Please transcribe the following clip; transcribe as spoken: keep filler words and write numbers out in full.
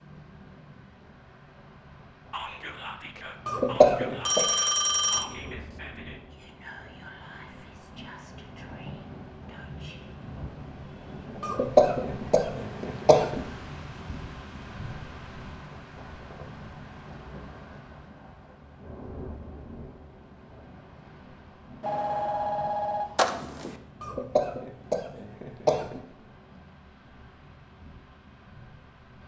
Angelática. Angelática. Ange is feminine. You know your life is just a dream, don't you?